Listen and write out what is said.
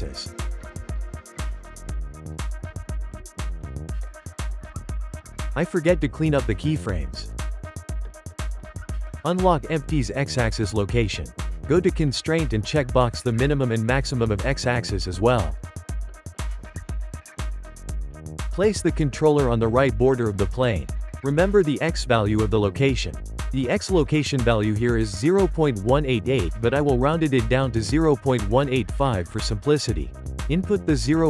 Martes. I forget to clean up the keyframes. Unlock Empty's X-axis location. Go to Constraint and checkbox the minimum and maximum of X-axis as well. Place the controller on the right border of the plane. Remember the X value of the location. The X location value here is 0.188, but I will round it down to 0.185 for simplicity. Input the 0.185